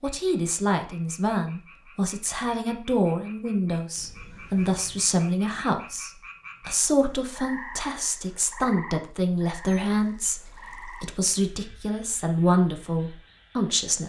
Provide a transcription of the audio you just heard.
What he disliked in his van was its having a door and windows, and thus resembling a house. A sort of fantastic, stunted thing left their hands. It was ridiculous and wonderful consciousness.